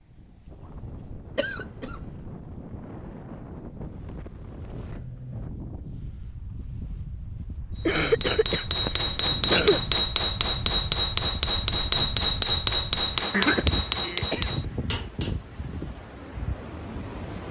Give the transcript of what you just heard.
(no speech)